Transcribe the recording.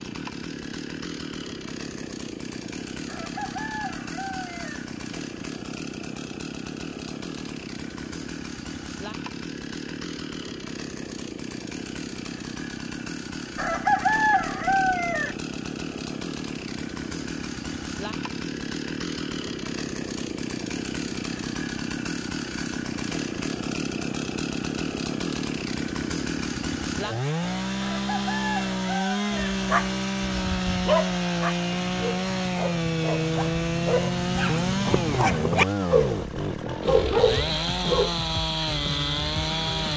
(no speech)